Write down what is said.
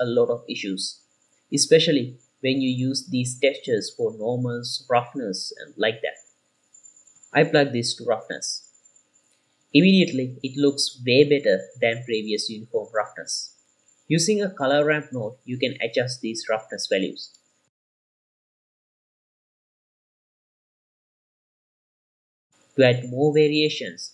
a lot of issues, especially when you use these textures for normals, roughness, and like that. I plug this to roughness. Immediately, it looks way better than previous uniform roughness. Using a color ramp node, you can adjust these roughness values. To add more variations,